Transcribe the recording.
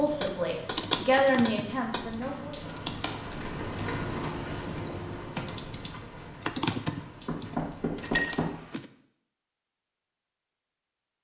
impulsively, together in the attempt of a noble...